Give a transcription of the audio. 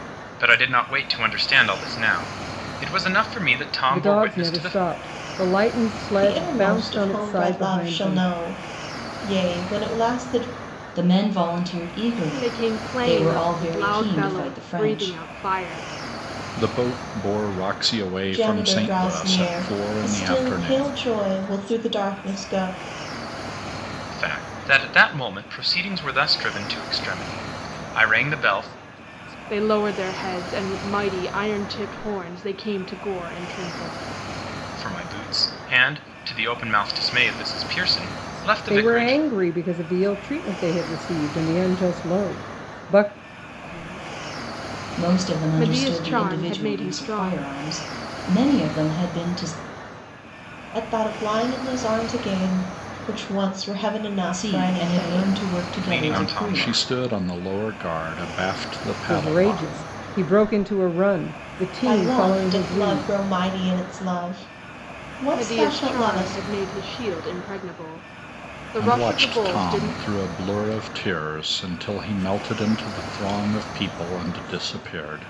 But I did not wait to understand all this now. It was enough for me that Tom bore witness to the... stopped. The lightened sled bounced on its side behind them. Know. Yea, when it lasted... The men volunteered eagerly. They were all very keen to fight the French. The boat bore Roxy away from St. Louis at 4 in the afternoon. Pale joy will through the darkness go. The fact that at that moment proceedings were thus driven to extremity. I rang the bell. They lowered their heads, and with mighty iron-tipped horns they came to gore and trample. For my boots, and, to the open-mouthed dismay of Mrs. Pearson, left the vicarage. They were angry because of the ill treatment they had received and the unjust load. Buck. Most of them understood the individual use of firearms. Many of them had been to... At thought of lying in those arms again, which once were heaven enough for and had learned to work together as a crew. She stood on the lower guard abaft the paddle bar. He broke into a run, the team following his lead. Love grow mighty in its love. Once thou shalt love us had made his shield impregnable. And watched Tom through a blur of tears until he melted into the throng of people and disappeared.